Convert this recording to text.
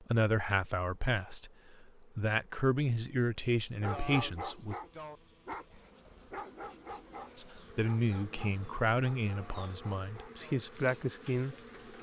Another half-hour passed. That, curbing his irritation and impatience, that anew came crowding in upon his mind. His black skin